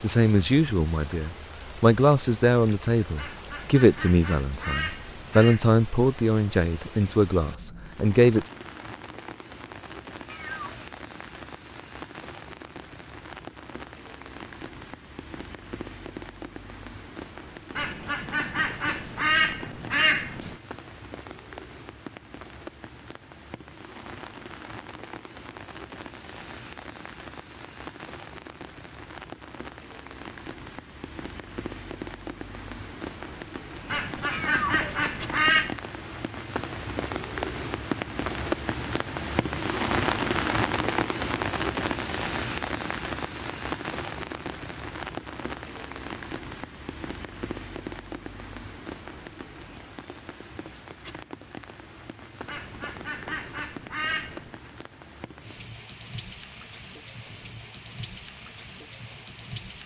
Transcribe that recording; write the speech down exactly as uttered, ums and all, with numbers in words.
The same as usual, my dear. My glass is there on the table. Give it to me, Valentine. Valentine poured the orangeade into a glass and gave it.